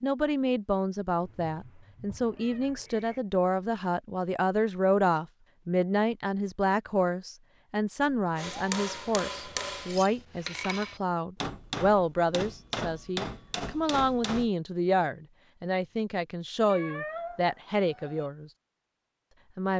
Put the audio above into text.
Nobody made bones about that, and so Evening stood at the door of the hut while the others rode off, Midnight on his black horse, and Sunrise on his horse, white as a summer cloud. "Well, brothers," says he, "come along with me into the yard, and I think I can show you that headache of yours." And my